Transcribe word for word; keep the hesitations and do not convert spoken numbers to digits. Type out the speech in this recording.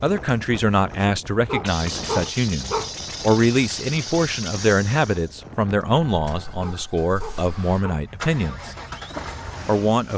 Other countries are not asked to recognize such unions or release any portion of their inhabitants from their own laws on the score of Mormonite opinions or want of